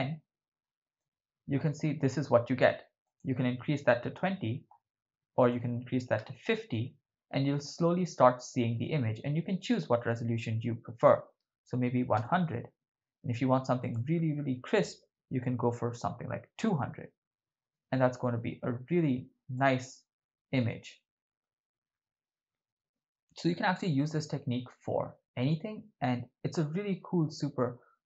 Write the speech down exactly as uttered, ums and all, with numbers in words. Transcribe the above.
you can see this is what you get. You can increase that to twenty, or you can increase that to fifty, and you'll slowly start seeing the image, and you can choose what resolution you prefer. So maybe one hundred, and if you want something really, really crisp, you can go for something like two hundred, and that's going to be a really nice image. So you can actually use this technique for anything, and it's a really cool, super